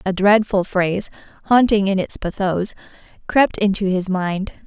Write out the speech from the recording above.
a dreadful phrase, haunting in its pathos, crept into his mind.